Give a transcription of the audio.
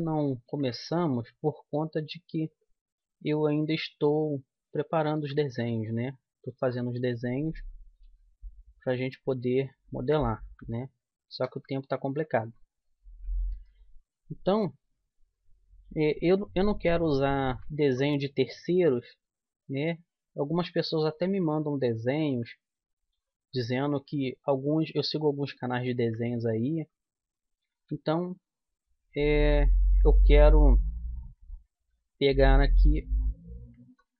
não começamos por conta de que eu ainda estou preparando os desenhos, né? Estou fazendo os desenhos para a gente poder modelar, né? Só que o tempo está complicado. Então, eu não quero usar desenho de terceiros, né? Algumas pessoas até me mandam desenhos dizendo que eu sigo alguns canais de desenhos aí. Então, eu quero pegar aqui